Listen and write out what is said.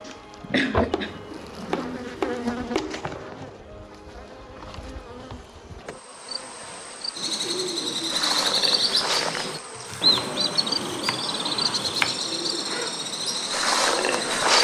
(no speech)